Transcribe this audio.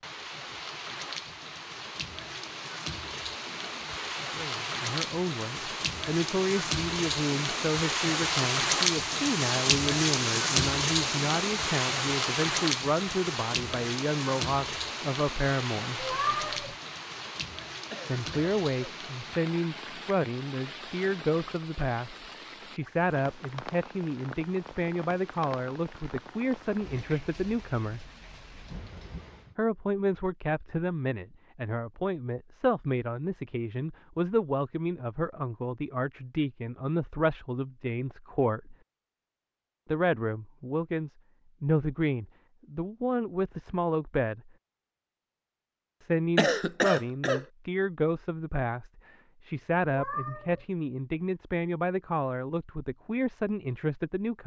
In her own work, the notorious beauty of whom so history recounts, she was seen at William Aylmer's, and on whose naughty account he was eventually run through the body by a young Mohawk of a paramour. Then clear awake, and sending strutting the dear ghosts of the past, she sat up, and catching the indignant spaniel by the collar, looked with a queer sudden interest at the newcomer. Her appointments were kept to the minute, and her appointment, self-made on this occasion, was the welcoming of her uncle the Archdeacon on the threshold of Dane's Court. The Red Room, Wilkins? No, the Green, the one with the small oak bed. Sending strutting the dear ghosts of the past, she sat up, and catching the indignant spaniel by the collar, looked with a queer sudden interest at the newcomer.